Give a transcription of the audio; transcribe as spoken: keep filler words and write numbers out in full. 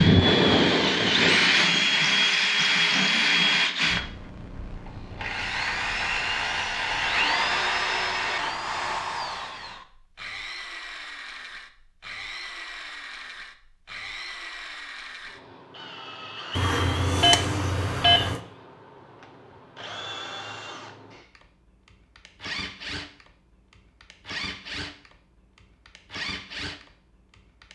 (no speech)